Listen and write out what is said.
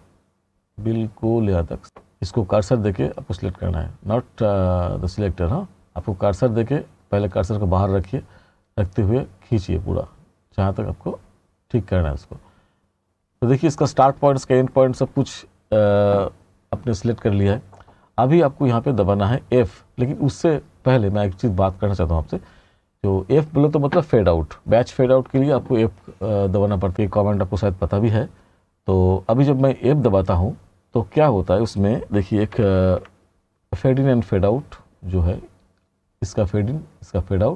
बिल्कुल यहाँ तक। इसको कर्सर देके आपको सिलेक्ट करना है, नॉट द सिलेक्टर। हाँ, आपको कर्सर देके पहले कर्सर को बाहर रखिए, रखते हुए खींचिए पूरा जहाँ तक आपको ठीक करना है उसको। तो देखिए इसका स्टार्ट पॉइंट, इसका एंड पॉइंट सब कुछ आपने सिलेक्ट कर लिया है। अभी आपको यहाँ पे दबाना है F, लेकिन उससे पहले मैं एक चीज़ बात करना चाहता हूँ आपसे। जो F बोले तो मतलब fade out, batch fade out के लिए आपको F दबाना पड़ता है। कमेंट आपको शायद पता भी है। तो अभी जब मैं F दबाता हूँ तो क्या होता है उसमें, देखिए एक fade in and fade out जो है, इसका फेड इन, इसका फेड आउट,